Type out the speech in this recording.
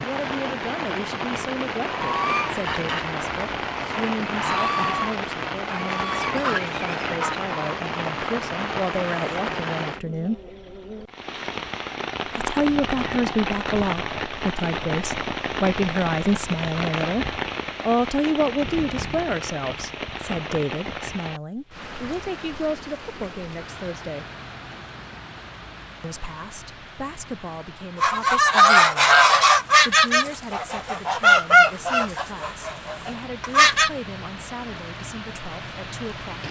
"What have we ever done that we should be so neglected?" said David Nesbit, swinging himself and his motorcycle and nearly scurrying from the place Harlow and he and Pearson, while they were out walking one afternoon. "I'll tell you about her as we walk along," replied Grace, wiping her eyes and smiling a little. "I'll tell you what we'll do to square ourselves," said David, smiling. "We'll take you girls to the football game next Thursday." Years passed. Basketball became the topic of the hour. The juniors had accepted the challenge of the senior class and had agreed to play them on Saturday, December 12th at 2 o'clock